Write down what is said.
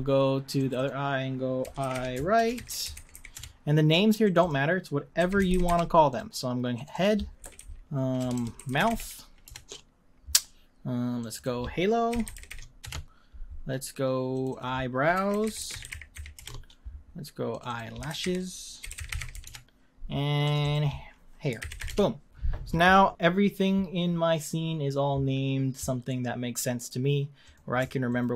Go to the other eye and go eye right. And the names here don't matter. It's whatever you want to call them. So I'm going head, mouth. Let's go halo. Let's go eyebrows. Let's go eyelashes. And hair. Boom. So now everything in my scene is all named something that makes sense to me, where I can remember